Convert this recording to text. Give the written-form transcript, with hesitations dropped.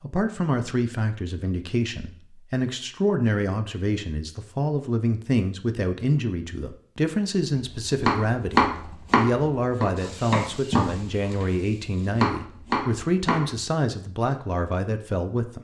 Apart from our three factors of indication, an extraordinary observation is the fall of living things without injury to them. Differences in specific gravity. The yellow larvae that fell in Switzerland in January 1890 were 3 times the size of the black larvae that fell with them.